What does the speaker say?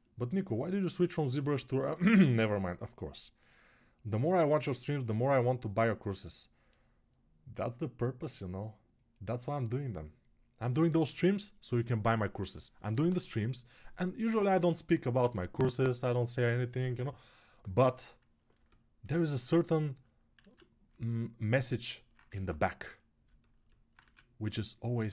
But Nico, why did you switch from ZBrush to... Never mind, of course. The more I watch your streams, the more I want to buy your courses. That's the purpose, you know. That's why I'm doing them. I'm doing those streams so you can buy my courses. I'm doing the streams, and usually I don't speak about my courses, I don't say anything, you know. But there is a certain message in the back, which is always